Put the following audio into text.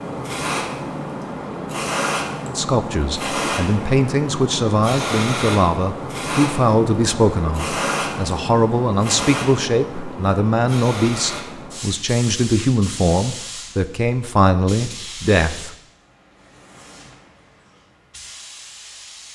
sculptures, and in paintings which survived beneath the lava, too foul to be spoken of, as a horrible and unspeakable shape, neither man nor beast, was changed into human form, there came finally death.